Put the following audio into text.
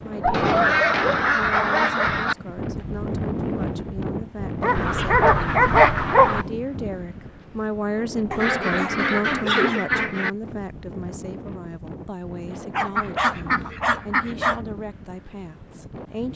My dear Dorothy, here are some postcards. If not told you much beyond the fact that I said to you, My dear Derek, my wires and postcards have not told you much beyond the fact of my safe arrival. Thy ways acknowledge him, and he shall direct thy paths.